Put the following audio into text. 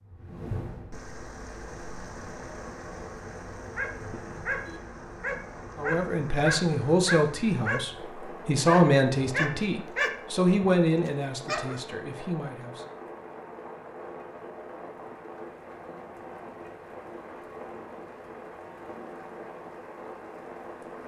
However, in passing a wholesale tea house, he saw a man tasting tea. So he went in and asked the taster if he might have some.